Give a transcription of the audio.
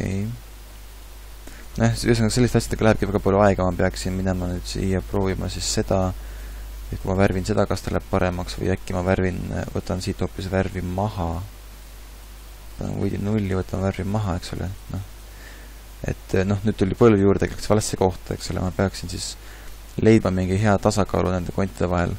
noh, ühesõnaga selliste asjadega lähebki väga palju aega, ma peaksin minema nüüd siia proovima siis seda, et kui ma värvin seda, kas ta läheb paremaks või äkki ma võtan siit hoopis värvi maha. Võtan võidi 0, võtan värvi maha, eks ole. Et nüüd tuli põlv juurde, läks valesse kohta, eks ole, ma peaksin siis leidma mingi hea tasakaalu nende kontide vahel.